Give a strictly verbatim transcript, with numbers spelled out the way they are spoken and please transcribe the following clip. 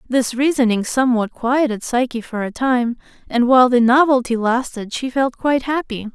This reasoning somewhat quieted Psyche for a time, and while the novelty lasted she felt quite happy.